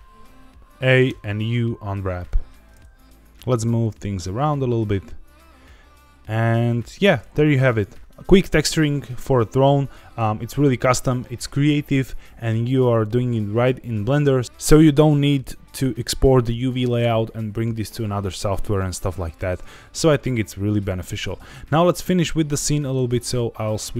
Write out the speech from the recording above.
A and U unwrap. Let's move things around a little bit. And yeah, there you have it. A quick texturing for a throne. It's really custom, it's creative, and you are doing it right in Blender, so you don't need to export the UV layout and bring this to another software and stuff like that. So I think it's really beneficial. Now let's finish with the scene a little bit, so I'll switch